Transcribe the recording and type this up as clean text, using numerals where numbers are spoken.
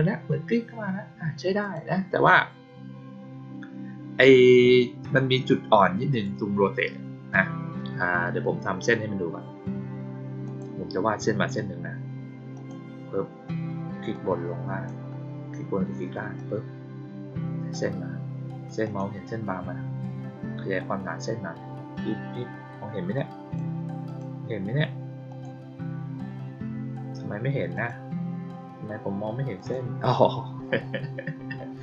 นะเหมือนกลิ้งเข้ามานะใช้ได้นะแต่ว่ามันมีจุดอ่อนนิดนึงตรงโรเตทนะเดี๋ยวผมทำเส้นให้มันดูก่อนผมจะวาดเส้นมาเส้นหนึ่งนะปึ๊บคลิกบนลงมาคลิกบนคลิกล่างปึ๊บเส้นมาเส้นมองเห็นเส้นบางมาขยายความหนาเส้นมายิบมองเห็นไหมเนี่ยทำไมไม่เห็นนะทำไมผมมองไม่เห็นเส้น